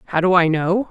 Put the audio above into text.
How do I know?